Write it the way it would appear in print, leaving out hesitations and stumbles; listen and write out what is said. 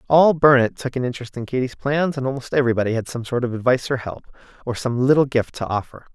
All Burnett took an interest in Katie's plans, and almost everybody had some sort of advice or help, or some little gift to offer.